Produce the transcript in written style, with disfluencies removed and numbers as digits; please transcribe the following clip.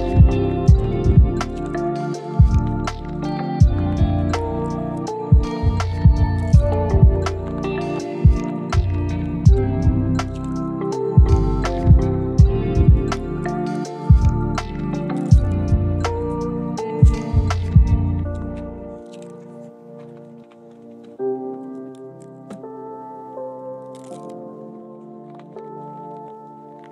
(no speech)